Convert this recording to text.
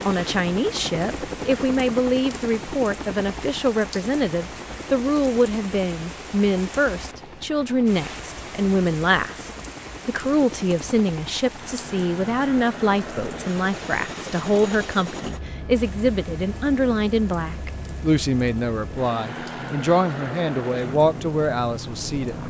On a Chinese ship, if we may believe the report of an official representative, the rule would have been men first, children next, and women last. The cruelty of sending a ship to sea without enough lifeboats and life rafts to hold her company is exhibited and underlined in black. Lucy made no reply, and drawing her hand away, walked to where Alice was seated.